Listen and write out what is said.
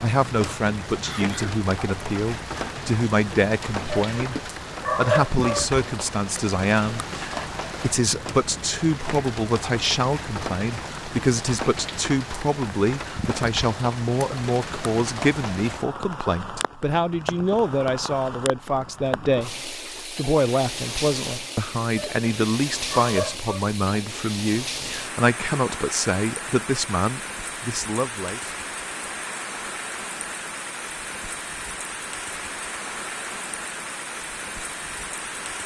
I have no friend but you to whom I can appeal, to whom I dare complain. Unhappily circumstanced as I am, it is but too probable that I shall complain, because it is but too probably that I shall have more and more cause given me for complaint. But how did you know that I saw the red fox that day? The boy laughed unpleasantly. To hide any the least bias upon my mind from you, and I cannot but say that this man, this Lovelace,